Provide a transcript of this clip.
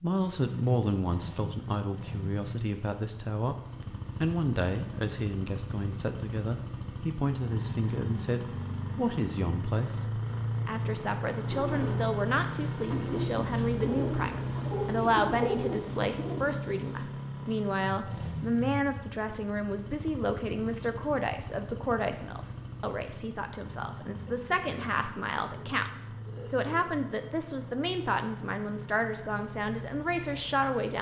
Miles had more than once felt an idle curiosity about this tower, and one day, as he and Gascoyne sat together, he pointed his finger and said, "What is yon place?" After supper the children still were not too sleepy to show Henry the new primer, and allow Benny to display his first reading lesson. Meanwhile, the man of the dressing room was busy locating Mr. Cordyce of the Cordyce Mills. A race, he thought to himself, and it's the second half mile that counts. So it happened that this was the main thought in his mind when the starter's gong sounded and the racers shot away down